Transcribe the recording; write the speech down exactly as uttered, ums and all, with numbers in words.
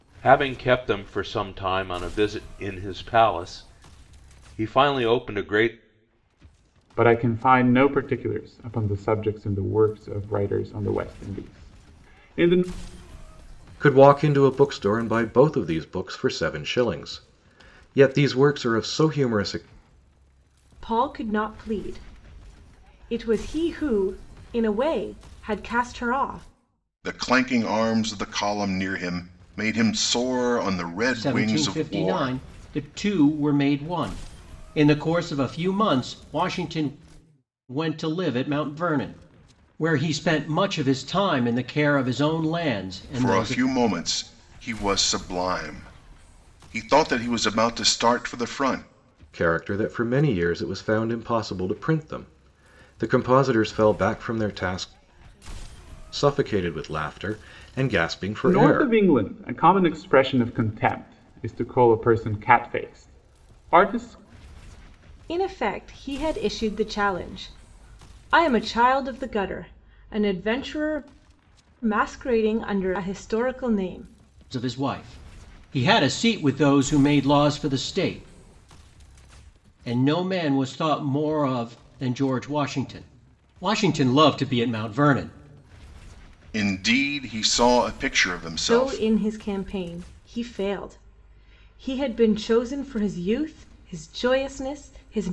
Having kept them for some time on a visit in his palace, he finally opened a great... But I can find no particulars upon the subjects in the works of writers on the West Indies. In the... Could walk into a bookstore and buy both of these books for seven shillings. Yet these works are of so humorous a... Paul could not plead. It was he who, in a way, had cast her off. The clanking arms of the column near him made him soar on the red wings of war. seventeen fifty-nine, the two were made one. In the course of a few months, Washington went to live at Mount Vernon, where he spent much of his time in the care of his own lands. And for a few moments, he was sublime. He thought that he was about to start for the front. Character that for many years it was found impossible to print them. The compositors fell back from their task, suffocated with laughter and gasping for air. North of England, a common expression of contempt is to call a person cat-faced. Artists... In effect, he had issued the challenge. I am a child of the gutter, an adventurer masquerading under a historical name. Of his wife. He had a seat with those who made laws for the state. And no man was thought more of than George Washington. Washington loved to be at Mount Vernon. Indeed, he saw a picture of himself. So in his campaign, he failed. He had been chosen for his youth, his joyousness,